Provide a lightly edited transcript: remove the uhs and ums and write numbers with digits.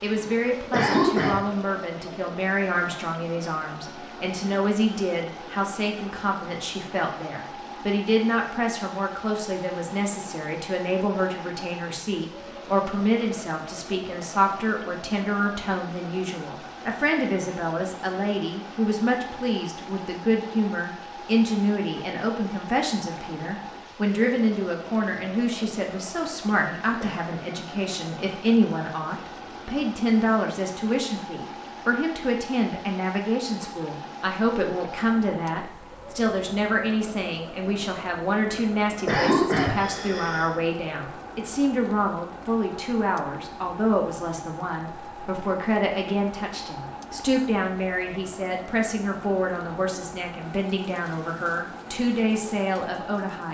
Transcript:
It was very pleasant to Ronald Mervyn to feel Mary Armstrong in his arms, and to know as he did how safe and confident she felt there. But he did not press her more closely than was necessary to enable her to retain her seat, or permit himself to speak in a softer or tenderer tone than usual. A friend of Isabella's, a lady, who was much pleased with the good humour, ingenuity, and open confessions of Peter, when driven into a corner, and who, she said, was so smart and ought to have an education, if any one ought, paid $10 as tuition fee for him to attend a navigation school. "I hope it won't come to that. Still, there's never any saying, and we shall have 1 or 2 nasty places to pass through on our way down." It seemed to Ronald fully 2 hours, although it was less than 1, before Kreta again touched him. "Stoop down, Mary," he said, pressing her forward on the horse's neck and bending down over her. 2 days' sail of Otaheite